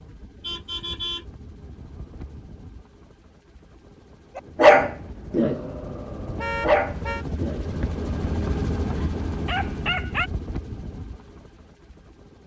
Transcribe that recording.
(no speech)